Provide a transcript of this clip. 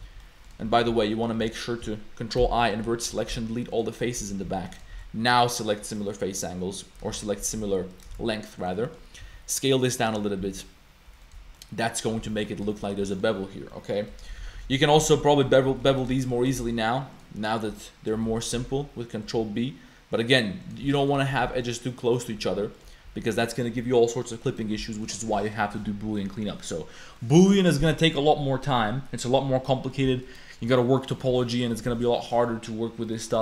And by the way, you want to make sure to Control-I, invert selection, delete all the faces in the back. Now select similar face angles, or select similar length rather. Scale this down a little bit. That's going to make it look like there's a bevel here, okay? You can also probably bevel these more easily now that they're more simple with Control-B. But again, you don't want to have edges too close to each other, because that's going to give you all sorts of clipping issues, which is why you have to do Boolean cleanup. So Boolean is going to take a lot more time. It's a lot more complicated. You got to work topology, and it's going to be a lot harder to work with this stuff.